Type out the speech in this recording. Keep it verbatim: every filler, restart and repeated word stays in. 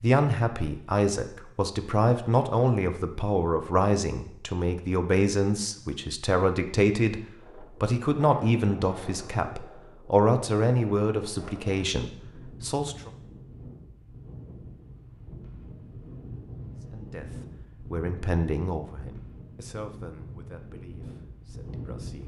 The unhappy Isaac was deprived not only of the power of rising to make the obeisance which his terror dictated, but he could not even doff his cap or utter any word of supplication, so strong and death were impending over him. Yourself then with that belief, said De Bracy.